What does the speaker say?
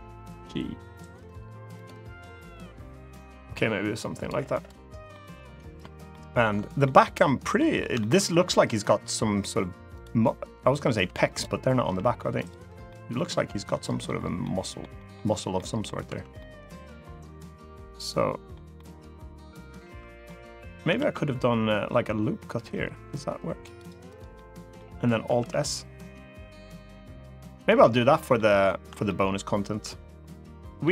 G. Okay, maybe something like that. And the back, this looks like he's got some sort of, I was going to say pecs, but they're not on the back, are they? It looks like he's got some sort of a muscle of some sort there. So maybe I could have done like a loop cut here. Does that work? And then Alt S. Maybe I'll do that for the bonus content.